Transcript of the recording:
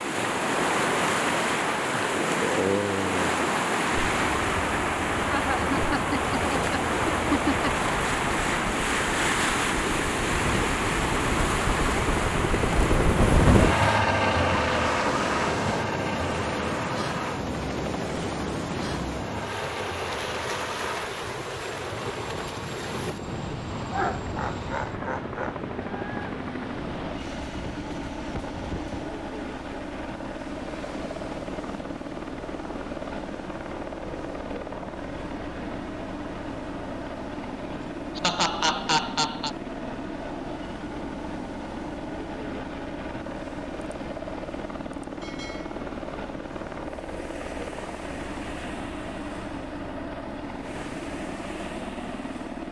(no speech)